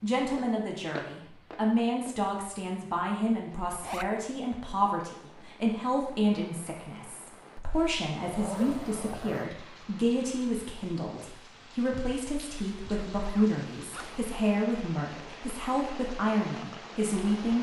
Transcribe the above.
Gentlemen of the jury, a man's dog stands by him in prosperity and poverty, in health and in sickness. Portion, as his youth disappeared, gaiety was kindled. He replaced his teeth with buffooneries, his hair with mirth, his health with irony, his weeping